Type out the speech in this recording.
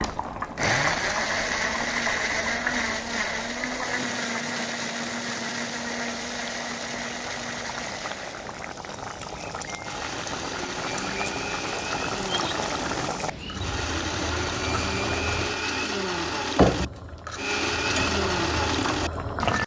(no speech)